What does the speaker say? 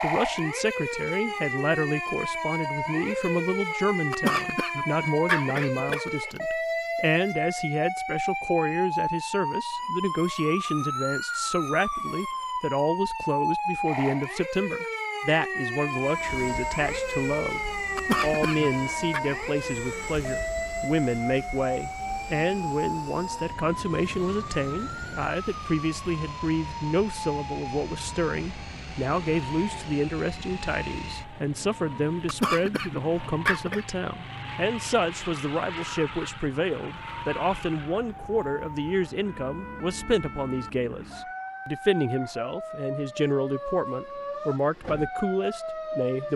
The Russian secretary had latterly corresponded with me from a little German town, not more than 90 miles distant, and as he had special couriers at his service, the negotiations advanced so rapidly that all was closed before the end of September. That is one of the luxuries attached to love. All men cede their places with pleasure, women make way, and when once that consummation was attained, I, that previously had breathed no syllable of what was stirring, now gave loose to the interesting tidings, and suffered them to spread through the whole compass of the town. And such was the rivalship which prevailed, that often 1/4 of the year's income was spent upon these galas. Defending himself and his general deportment were marked by the coolest, nay, the